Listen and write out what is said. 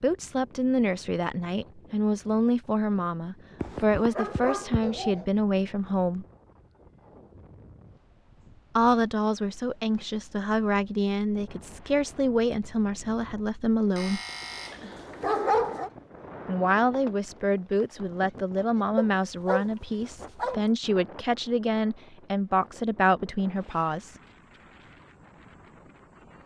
Boots slept in the nursery that night and was lonely for her mama, for it was the first time she had been away from home. All the dolls were so anxious to hug Raggedy Ann they could scarcely wait until Marcella had left them alone. And while they whispered, Boots would let the little Mama Mouse run a piece, then she would catch it again and box it about between her paws.